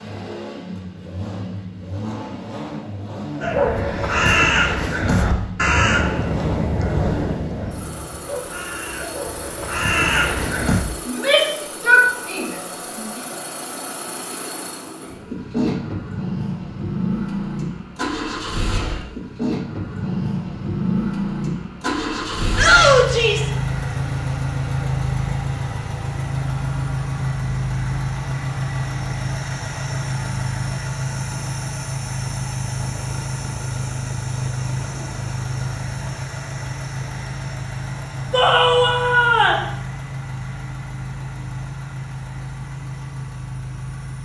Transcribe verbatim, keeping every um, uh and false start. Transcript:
(no speech)